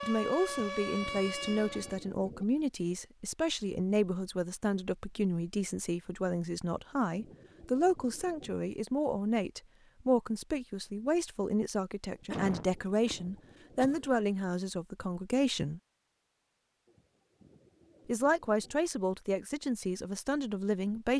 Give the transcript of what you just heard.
It may also be in place to notice that in all communities, especially in neighbourhoods where the standard of pecuniary decency for dwellings is not high, the local sanctuary is more ornate, more conspicuously wasteful in its architecture and decoration than the dwelling houses of the congregation. Is likewise traceable to the exigencies of a standard of living based